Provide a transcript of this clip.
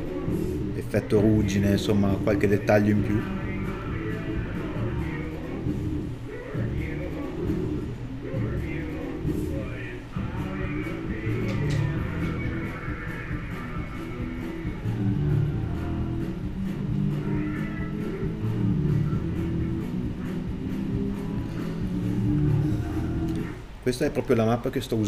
effetto ruggine, insomma qualche dettaglio in più. Questa è proprio la mappa che sto usando